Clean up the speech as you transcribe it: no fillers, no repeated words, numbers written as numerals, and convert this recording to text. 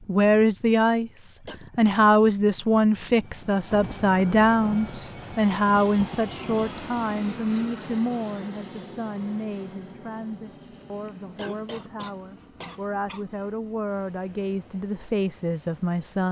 Where is the ice? And how is this one fixed thus upside down? And how in such short time from eve to morn has the sun made his transit? Door of the horrible tower, whereat without a word I gazed into the faces of my sons.